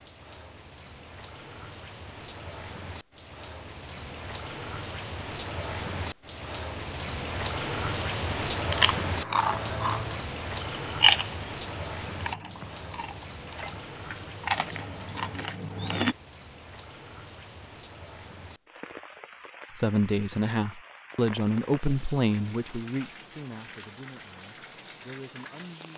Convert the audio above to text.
7 days and a half. Village on an open plain, which we reached soon after the dinner hour. There is an unusual